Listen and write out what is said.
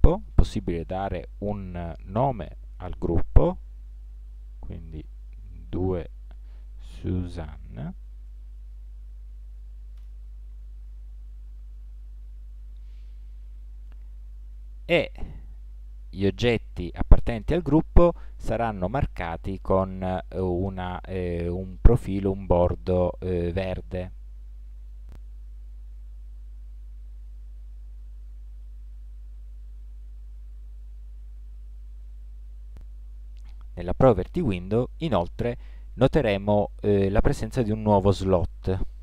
gruppo, possibile dare un nome al gruppo, quindi 2 Suzanne, e gli oggetti appartenenti al gruppo saranno marcati con un profilo, un bordo verde. Nella Property Window inoltre noteremo la presenza di un nuovo slot.